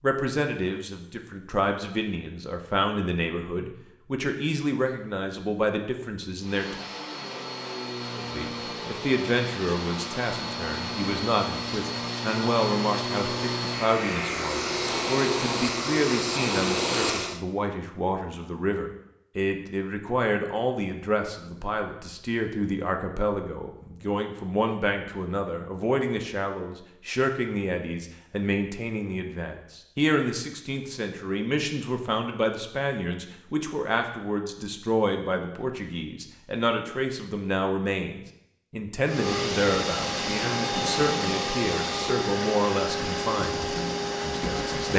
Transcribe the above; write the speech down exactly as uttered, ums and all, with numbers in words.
Representatives of different tribes of Indians are found in the neighborhood, which are easily recognizable by the differences in their If the adventurer was taciturn, he was not in prison. Manuel remarked how thick the cloudiness was, for it could be clearly seen on the surface of the whitish waters of the river. It, it required all the address of the pilot to steer through the archipelago, going from one bank to another, avoiding the shallows, shirking the eddies, and maintaining the advance. Here, in the sixteenth century, missions were founded by the Spaniards, which were afterwards destroyed by the Portuguese, and not a trace of them now remains. In ten minutes or thereabouts, the enemy would certainly appear in a circle more or less confined.